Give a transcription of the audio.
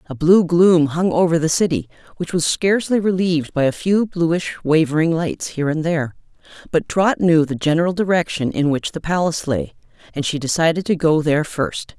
A blue gloom hung over the city, which was scarcely relieved by a few bluish, wavering lights here and there. But Trot knew the general direction in which the palace lay, and she decided to go there first.